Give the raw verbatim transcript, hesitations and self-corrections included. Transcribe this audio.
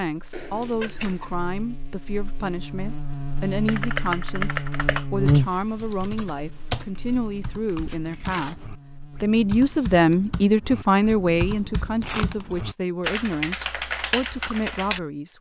thanks all those whom crime, the fear of punishment, an uneasy conscience, or the charm of a roaming life continually threw in their path. They made use of them either to find their way into countries of which they were ignorant, or to commit robberies